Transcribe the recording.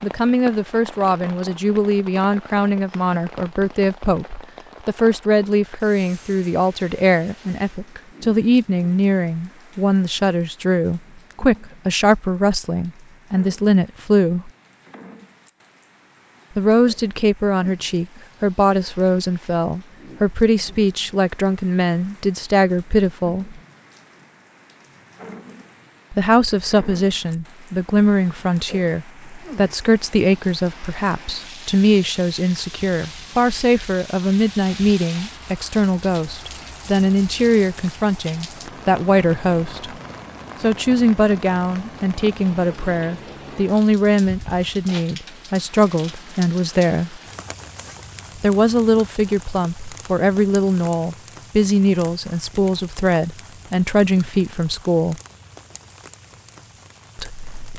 The coming of the first robin was a jubilee beyond crowning of monarch or birthday of pope, the first red leaf hurrying through the altered air, an epic. Till the evening, nearing, one the shutters drew. Quick, a sharper rustling, and this linnet flew. The rose did caper on her cheek, her bodice rose and fell, her pretty speech, like drunken men, did stagger pitiful. The house of supposition, the glimmering frontier, that skirts the acres of perhaps, to me shows insecure, far safer of a midnight meeting, external ghost, than an interior confronting, that whiter host. So choosing but a gown, and taking but a prayer, the only raiment I should need, I struggled, and was there. There was a little figure plump, for every little knoll, busy needles and spools of thread, and trudging feet from school.